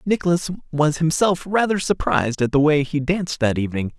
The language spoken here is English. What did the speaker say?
Nicholas was himself rather surprised at the way he danced that evening.